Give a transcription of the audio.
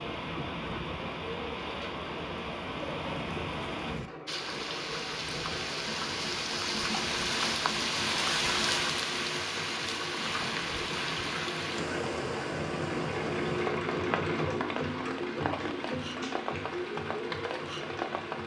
(no speech)